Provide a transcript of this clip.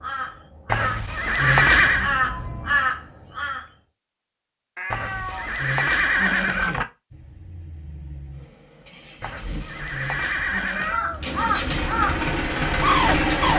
(no speech)